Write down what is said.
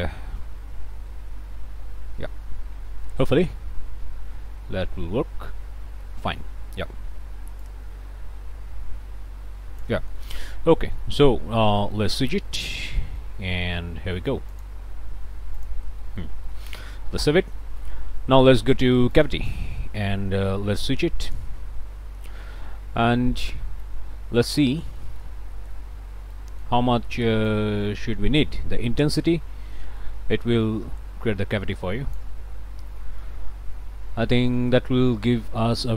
Yeah, hopefully that will work fine. Yeah, okay, so let's switch it, and here we go. Let's save it. Now let's go to Cavity, and let's switch it, and let's see how much should we need. The intensity, it will create the cavity for you. I think that will give us a